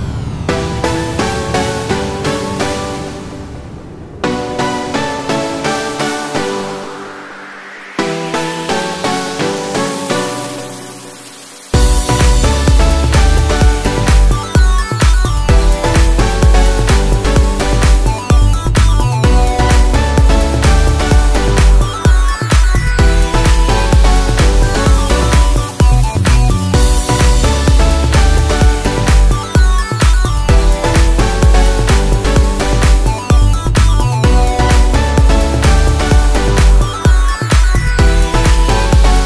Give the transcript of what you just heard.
(no speech)